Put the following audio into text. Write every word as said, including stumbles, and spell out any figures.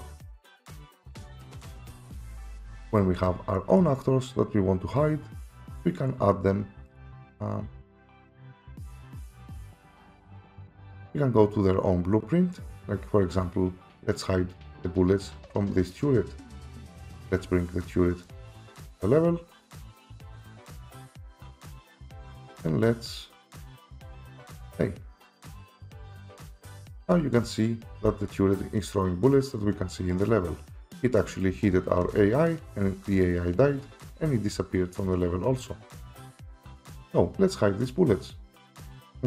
When we have our own actors that we want to hide, we can add them. Uh, we can go to their own blueprint, like for example, let's hide the bullets from this turret. Let's bring the turret to the level. And let's, hey, now you can see that the turret is throwing bullets that we can see in the level. It actually hit our A I and the A I died and it disappeared from the level also. So let's hide these bullets.